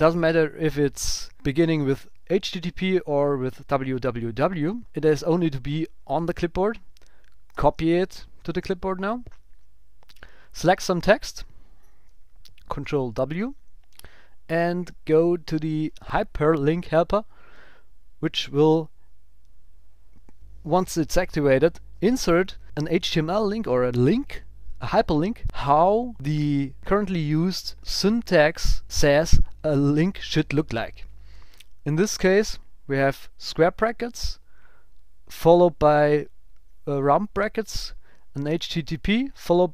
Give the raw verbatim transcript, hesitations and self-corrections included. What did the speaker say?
Doesn't matter if it's beginning with H T T P or with W W W. It has only to be on the clipboard. Copy it to the clipboard now. Select some text, Control W, and go to the hyperlink helper, which will, once it's activated, insert an H T M L link or a link, a hyperlink, how the currently used syntax says a link should look like. In this case, we have square brackets followed by uh, round brackets, an H T T P followed